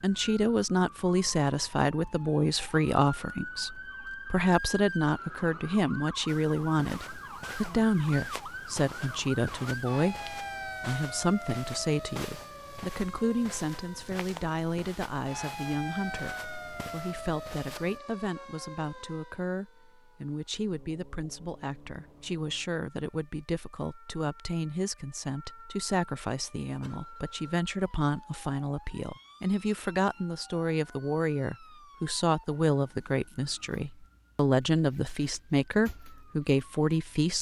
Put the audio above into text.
Anchita was not fully satisfied with the boy's free offerings. Perhaps it had not occurred to him what she really wanted. "Sit down here," said Anchita to the boy. "I have something to say to you." The concluding sentence fairly dilated the eyes of the young hunter, for he felt that a great event was about to occur in which he would be the principal actor. She was sure that it would be difficult to obtain his consent to sacrifice the animal, but she ventured upon a final appeal. "And have you forgotten the story of the warrior who sought the will of the great mystery? The legend of the feast maker who gave 40 feasts